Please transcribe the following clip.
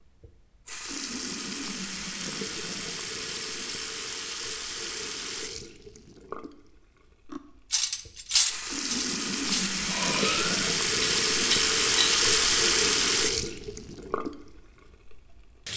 (no speech)